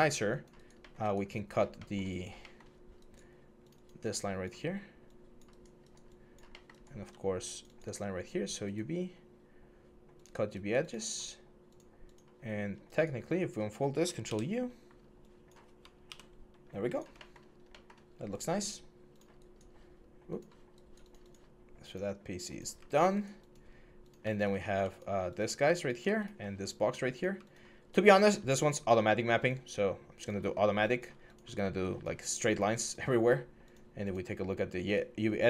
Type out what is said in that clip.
nicer, we can cut this line right here, and of course this line right here. So UV, cut UV edges, and technically if we unfold this, Control U, there we go. That looks nice. Whoop. So that PC is done. And then we have this guys right here and this box right here. To be honest, this one's automatic mapping, so I'm just gonna do automatic. I'm just gonna do like straight lines everywhere. And if we take a look at the UV